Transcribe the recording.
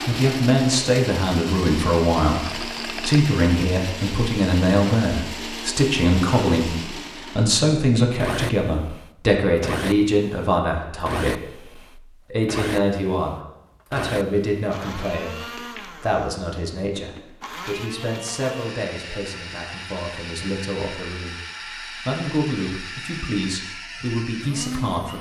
And yet men stay the hand of ruin for a while, tinkering here and putting in a nail there, stitching and cobbling, and so things are kept together. Decorated Legion of Honor topic. 1891. At home he did not complain. That was not his nature, but he spent several days pacing back and forth in his little upper room. Madame Gordeloup, if you please, we will be geese apart from